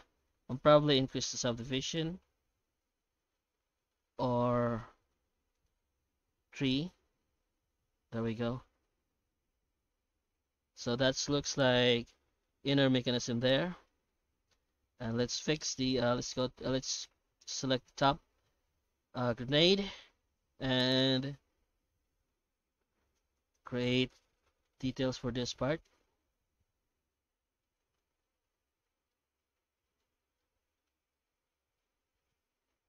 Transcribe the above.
I'll probably increase the subdivision, or 3. There we go. So that looks like inner mechanism there. And let's fix the let's select the top grenade and create details for this part.